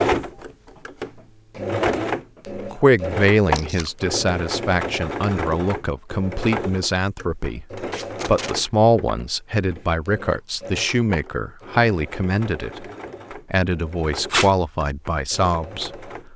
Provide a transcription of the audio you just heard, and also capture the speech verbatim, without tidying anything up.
Quig veiling his dissatisfaction under a look of complete misanthropy. But the small ones, headed by Rickarts the shoemaker, highly commended it, added a voice qualified by sobs.